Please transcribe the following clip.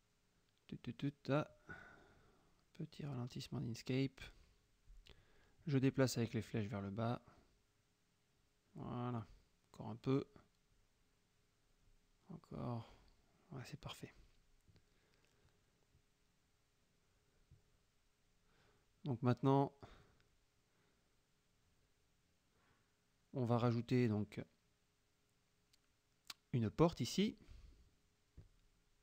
Petit ralentissement d'Inkscape. Je déplace avec les flèches vers le bas. Voilà. Encore un peu. Encore. Ouais, c'est parfait. Donc maintenant, on va rajouter donc une porte ici.